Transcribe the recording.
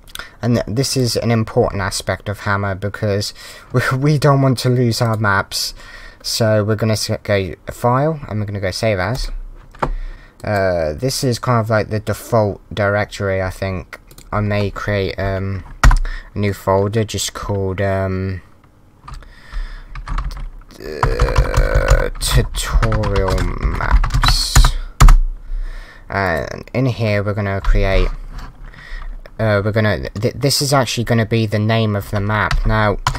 And this is an important aspect of Hammer, because we don't want to lose our maps. So we're going to go File, and we're going to go Save As. This is kind of like the default directory, I think. I may create a new folder just called tutorial maps, and in here we're going to create this is actually going to be the name of the map. Now